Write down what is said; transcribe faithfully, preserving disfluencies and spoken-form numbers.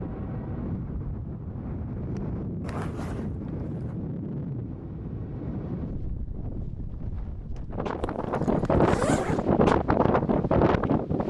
(no speech)